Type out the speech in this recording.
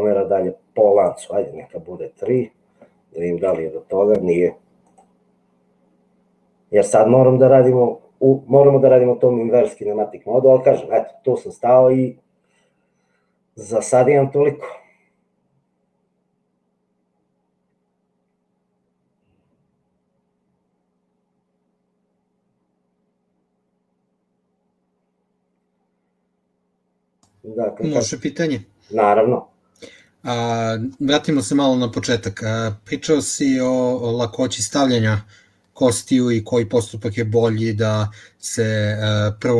Pomera dalje po lancu, ajde neka bude 3, da vidim da li je do toga, nije. Jer sad moramo da radimo tom inverse kinematic modu, ali kažem, eto, tu sam stao i za sad imam toliko. Može pitanje? Naravno. Vratimo se malo na početak. Pričao si o lakoći stavljanja kostiju i koji postupak je bolji, da se prvo